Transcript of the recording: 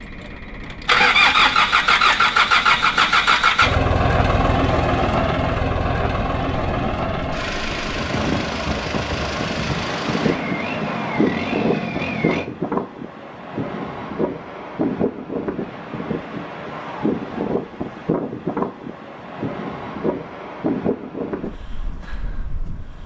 (no speech)